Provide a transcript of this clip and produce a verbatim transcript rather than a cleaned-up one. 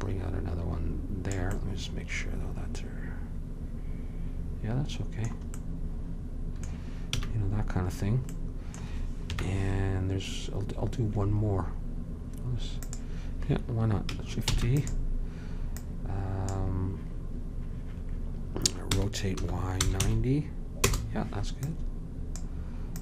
bring out another one there. Let me just make sure though that's her. Yeah, that's okay. You know, that kind of thing. And there's, I'll, I'll do one more. Let's, yeah, why not? Shift D. Um, rotate Y ninety. Yeah, that's good.